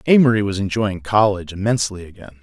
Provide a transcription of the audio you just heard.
Amory was enjoying college immensely again.